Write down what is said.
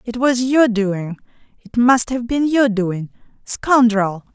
It was your doing. It must have been your doing. Scoundrel!